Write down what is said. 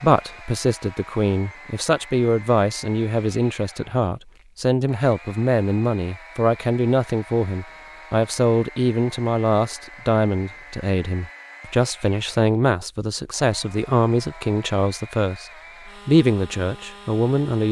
"But," persisted the queen, "if such be your advice, and you have his interest at heart, send him help of men and money, for I can do nothing for him. I have sold even to my last diamond to aid him." Just finished saying Mass for the success of the armies of King Charles I. Leaving the church, a woman and a